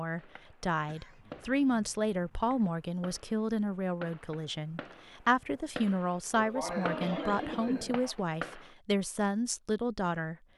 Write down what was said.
Moore died. 3 months later, Paul Morgan was killed in a railroad collision. After the funeral, Cyrus Morgan brought home to his wife their son's little daughter,